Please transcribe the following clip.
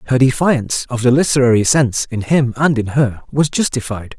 Her defiance of the literary sense in him and in her was justified.